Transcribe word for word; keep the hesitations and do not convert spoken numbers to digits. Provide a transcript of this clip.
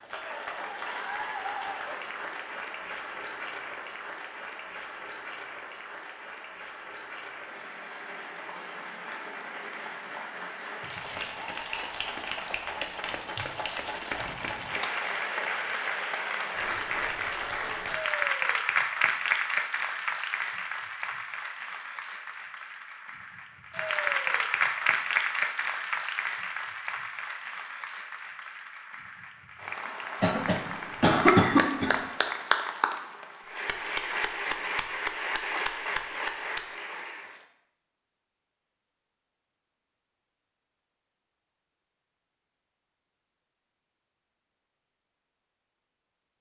(no speech)